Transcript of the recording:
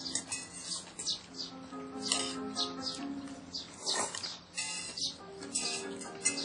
(no speech)